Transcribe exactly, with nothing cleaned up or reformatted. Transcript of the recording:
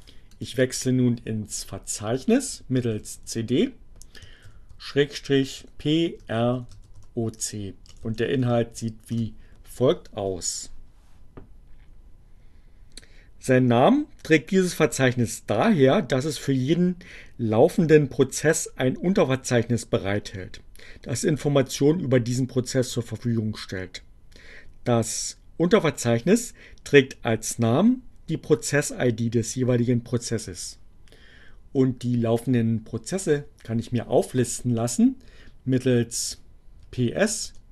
Ich wechsle nun ins Verzeichnis mittels cd Schrägstrich proc und der Inhalt sieht wie folgt aus. Seinen Namen trägt dieses Verzeichnis daher, dass es für jeden laufenden Prozess ein Unterverzeichnis bereithält, das Informationen über diesen Prozess zur Verfügung stellt. Das Unterverzeichnis trägt als Namen die Prozess-I D des jeweiligen Prozesses. Und die laufenden Prozesse kann ich mir auflisten lassen mittels ps